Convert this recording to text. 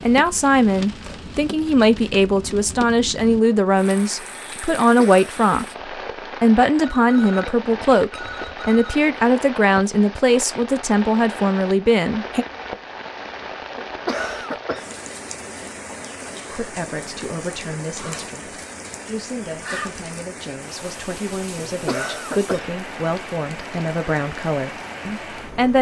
And now Simon, thinking he might be able to astonish and elude the Romans, put on a white frock, and buttoned upon him a purple cloak, and appeared out of the grounds in the place where the temple had formerly been. Put efforts to overturn this instrument. Lucinda, the companion of James, was 21 years of age, good-looking, well-formed, and of a brown color. And